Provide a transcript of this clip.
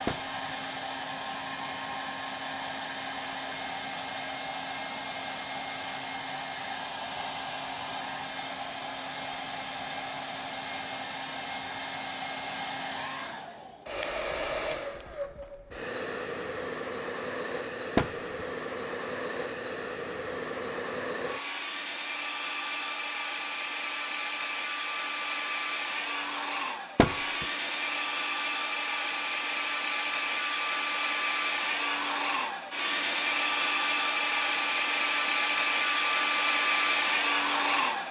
(no speech)